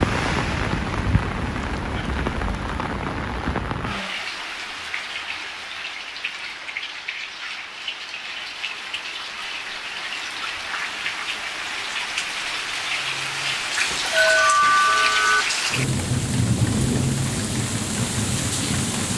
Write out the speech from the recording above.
(no speech)